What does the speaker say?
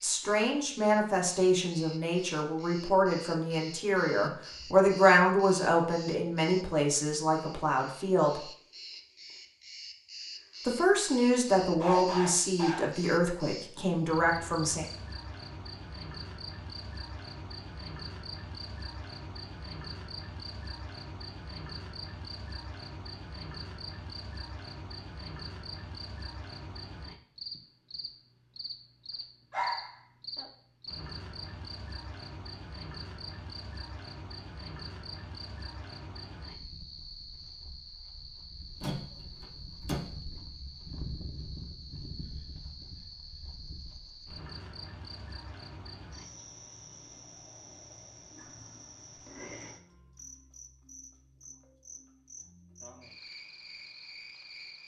Strange manifestations of nature were reported from the interior, where the ground was opened in many places like a plowed field. The first news that the world received of the earthquake came direct from St.